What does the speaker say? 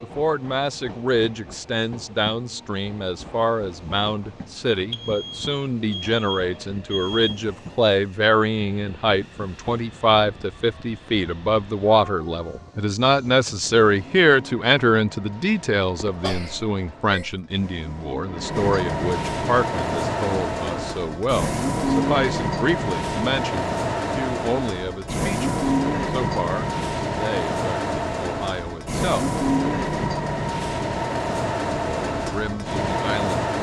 The Fort Massac Ridge extends downstream as far as Mound City, but soon degenerates into a ridge of clay varying in height from 25 to 50 feet above the water level. It is not necessary here to enter into the details of the ensuing French and Indian War, the story of which Parkman has told us so well. Suffice it briefly to mention a few only of its features. So far, today affecting Ohio itself. Rim to the island